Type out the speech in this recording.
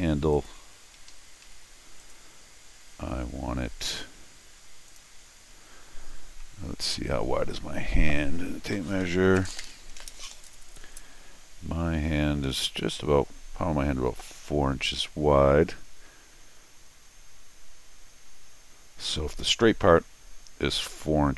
handle. I want it, let's see, how wide is my hand in the tape measure. My hand is just about, palm of my hand about 4 inches wide. So if the straight part is 4